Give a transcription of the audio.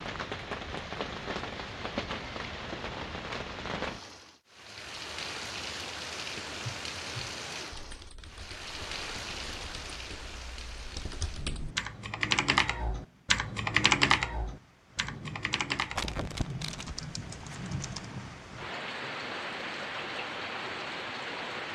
(no speech)